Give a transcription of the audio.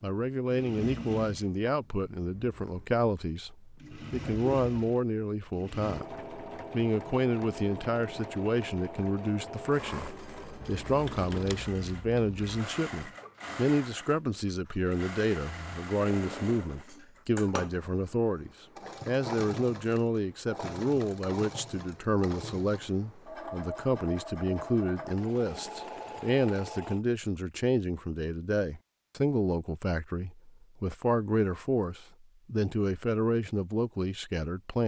By regulating and equalizing the output in the different localities, it can run more nearly full time. Being acquainted with the entire situation, it can reduce the friction. A strong combination has advantages in shipment. Many discrepancies appear in the data regarding this movement given by different authorities, as there is no generally accepted rule by which to determine the selection of the companies to be included in the lists, and as the conditions are changing from day to day. A single local factory with far greater force than to a federation of locally scattered plants.